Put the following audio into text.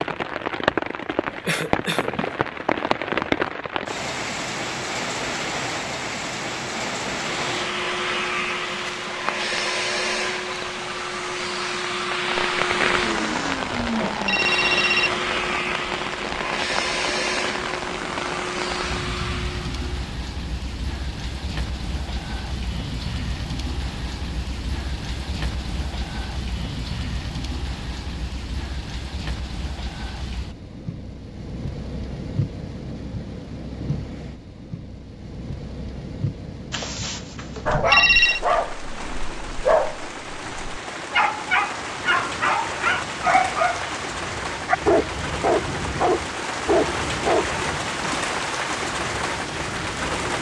(no speech)